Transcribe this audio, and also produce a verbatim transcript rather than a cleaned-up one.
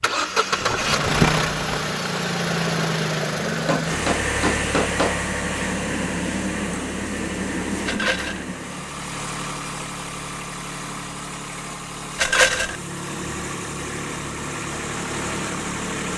(no speech)